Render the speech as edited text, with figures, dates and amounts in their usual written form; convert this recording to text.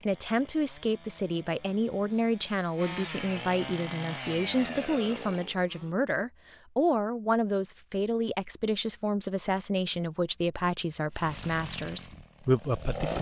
An attempt to escape the city by any ordinary channel would be to invite either denunciation to the police on the charge of murder, or one of those fatally expeditious forms of assassination of which the Apaches are past masters. With a particular